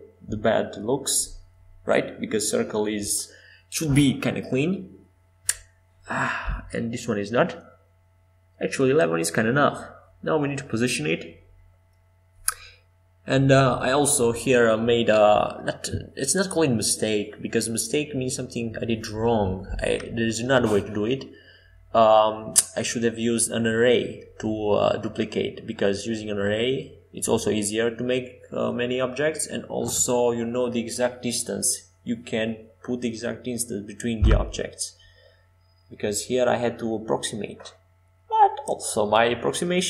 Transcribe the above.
the bad looks, right? Because circle should be kind of clean. And this one is not. Actually 11 is kind of enough. Now we need to position it. And I also here made it's not called mistake, because mistake means something I did wrong. There is another way to do it. I should have used an array to duplicate, because using an array it's also easier to make many objects, and also you know the exact distance. You can put the exact distance between the objects, because here I had to approximate, but also my approximation